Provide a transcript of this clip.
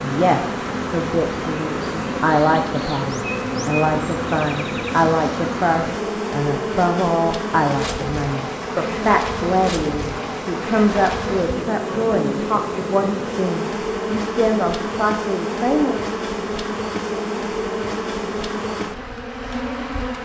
Yes, it gets me. I like the party. I like the fun. I like the fuss. And above all, I like the money. For Fat Gladiator, he comes up through a trap door and talks of what he's seen. He stands on Picasso the famous